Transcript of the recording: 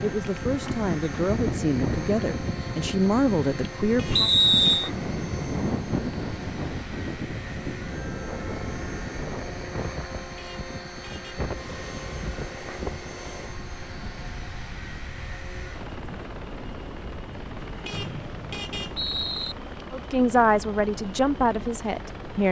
It was the first time the girl had seen them together, and she marveled at the queer pattern. King's eyes were ready to jump out of his head.